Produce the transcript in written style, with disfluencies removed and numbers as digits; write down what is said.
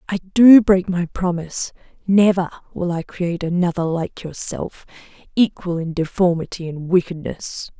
I do break my promise. Never will I create another like yourself, equal in deformity and wickedness.